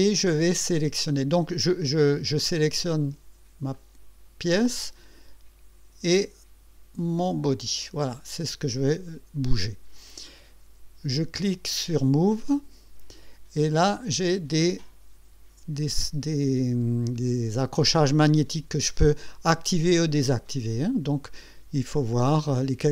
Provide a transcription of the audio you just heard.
et je vais sélectionner. Donc je sélectionne ma pièce et mon body. Voilà, c'est ce que je vais bouger. Je clique sur Move et là j'ai des accrochages magnétiques que je peux activer ou désactiver. Donc il faut voir lesquels